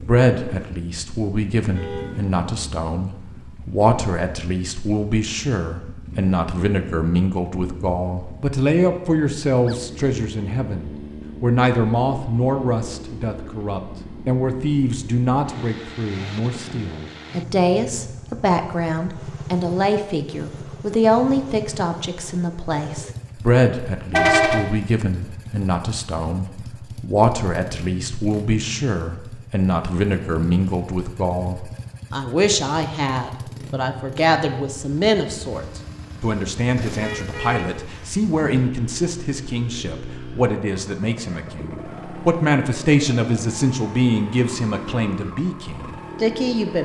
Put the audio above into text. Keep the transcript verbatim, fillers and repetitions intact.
Bread, at least, will be given, and not a stone. Water, at least, will be sure, and not vinegar mingled with gall. But lay up for yourselves treasures in heaven, where neither moth nor rust doth corrupt, and where thieves do not break through nor steal. A dais, a background, and a lay figure were the only fixed objects in the place. Bread, at least, will be given, and not a stone. Water, at least, will be sure, and not vinegar mingled with gall. I wish I had, but I foregathered with some men of sorts. To understand his answer to Pilate, see wherein consists his kingship, what it is that makes him a king. What manifestation of his essential being gives him a claim to be king. Dickie, you've been